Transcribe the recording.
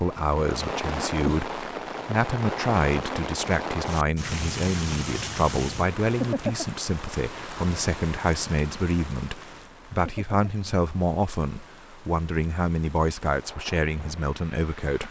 hours which ensued, Latimer tried to distract his mind from his own immediate troubles by dwelling with decent sympathy on the second housemaid's bereavement, but he found himself more often wondering how many Boy Scouts were sharing his Melton overcoat.